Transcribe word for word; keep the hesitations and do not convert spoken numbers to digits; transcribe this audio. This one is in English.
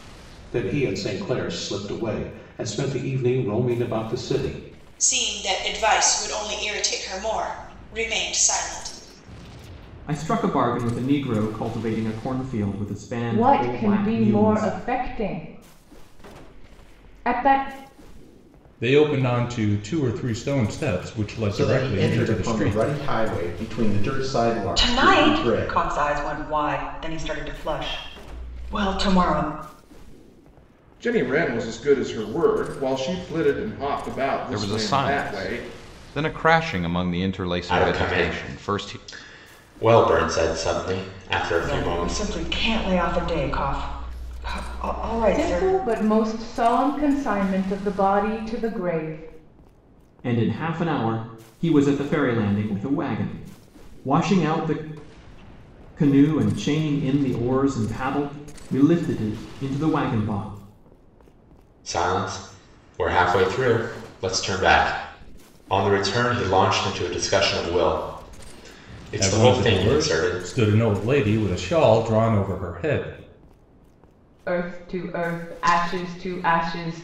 Then he and Saint Clair slipped away and spent the evening roaming about the city. Seeing that advice would only irritate her more, remained silent. I struck a bargain with a Negro cultivating a cornfield with a span what of can be mules. More affecting? At that... They opened onto two or three stone steps which led so directly into the street. The rutty highway between the dirt sidewalk. Tonight! Cobb's eyes went wide, then he started to flush. Well, tomorrow. Jenny Wren was as good as her word. While she flitted and hopped about this way and that way. Then a crashing among the interlacing vegetation. First he... Well, Burnside suddenly, after a few no, moments. We simply can't lay off a day, Cough. All right, Simple, sir. Simple but most solemn consignment of the body to the grave. And in half an hour, he was at the ferry landing with a wagon, washing out the canoe and chaining in the oars and paddle. We lifted it into the wagon bottom. Silence. We're halfway through. Let's turn back. On the return, he launched into a discussion of Will. It's At the whole thing, he asserted. Stood an old lady with a shawl drawn over her head. Earth to earth, ashes to ashes,